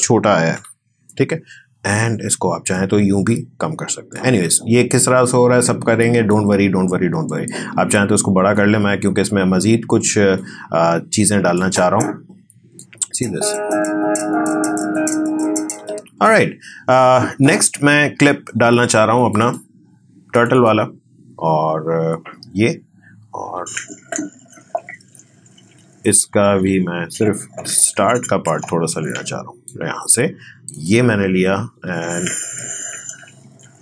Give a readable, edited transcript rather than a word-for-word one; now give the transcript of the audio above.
छोटा है, ठीक है, एंड इसको आप चाहें तो यूं भी कम कर सकते हैं। एनीवेज ये किस तरह से हो रहा है सब करेंगे, डोंट वरी। आप चाहें तो इसको बड़ा कर लें, मैं क्योंकि इसमें मज़ीद कुछ चीज़ें डालना चाह रहा हूँ। See this. ऑलराइट, नेक्स्ट मैं क्लिप डालना चाह रहा हूँ अपना टर्टल वाला, और ये, और इसका भी मैं सिर्फ स्टार्ट का पार्ट थोड़ा सा लेना चाह रहा हूँ। यहाँ से ये मैंने लिया एंड